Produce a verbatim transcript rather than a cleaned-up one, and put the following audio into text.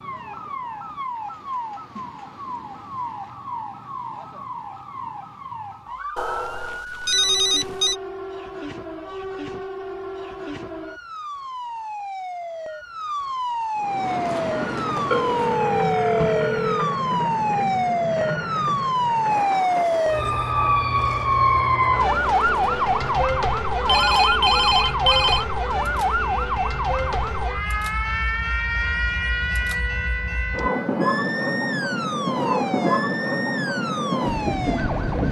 (no speech)